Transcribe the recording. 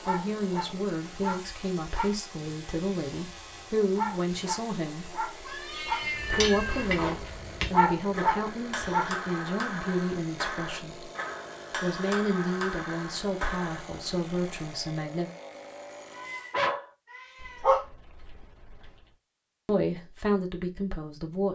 On hearing this word, Felix came up hastily to the lady, who, when she saw him, threw up her veil, and they beheld a countenance of angelic beauty and expression. Was man indeed at once so powerful, so virtuous and magnificent? Joy found it to be composed of wood.